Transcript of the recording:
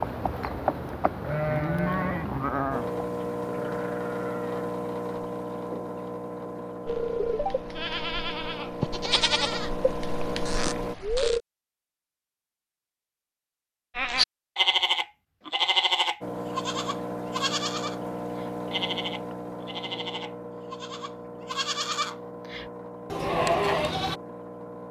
(no speech)